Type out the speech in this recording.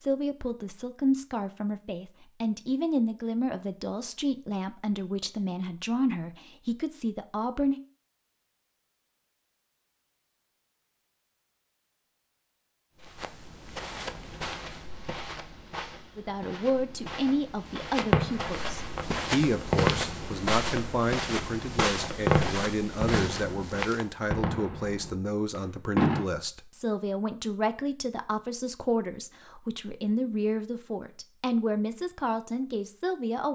Sylvia pulled the silken scarf from her face, and even in the glimmer of the dull street lamp under which the man had drawn her, he could see the auburn without a word to any of the other pupils. He, of course, was not confined to the printed list and could write in others that were better entitled to a place than those on the printed list. Sylvia went directly to the officers' quarters, which were in the rear of the fort, and where Mrs. Carleton gave Sylvia a